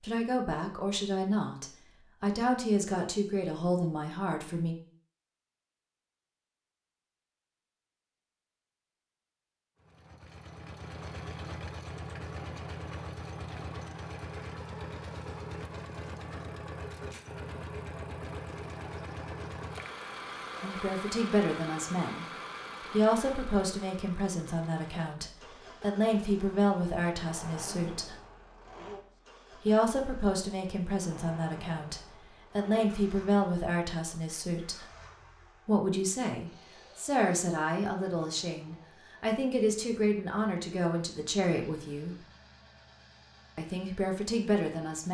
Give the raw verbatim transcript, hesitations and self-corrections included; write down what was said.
Should I go back or should I not? I doubt he has got too great a hold in my heart for me. Bear fatigue better than us men. He also proposed to make him presents on that account. At length he prevailed with Artas in his suit. He also proposed to make him presents on that account. At length he prevailed with Artas in his suit. What would you say? Sir, said I, a little ashamed, I think it is too great an honour to go into the chariot with you. I think bear fatigue better than us men.